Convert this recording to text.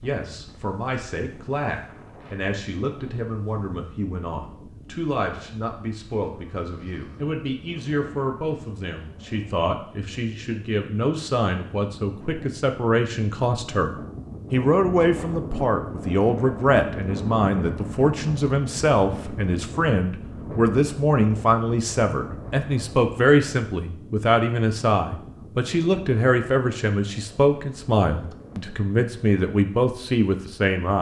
Yes, for my sake, glad. And as she looked at him in wonderment, he went on. 2 lives should not be spoilt because of you. It would be easier for both of them, she thought, if she should give no sign of what so quick a separation cost her. He rode away from the park with the old regret in his mind that the fortunes of himself and his friend were this morning finally severed. Ethne spoke very simply, without even a sigh, but she looked at Harry Feversham as she spoke and smiled, to convince me that we both see with the same eye.